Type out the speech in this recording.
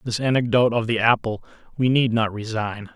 this anecdote of the apple, we need not resign.